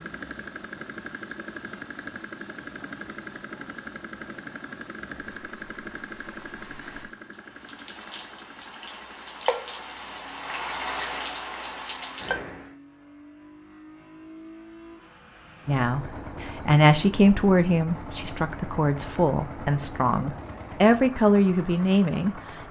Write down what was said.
Now, and as she came toward him, she struck the chords full and strong. Every color you could be naming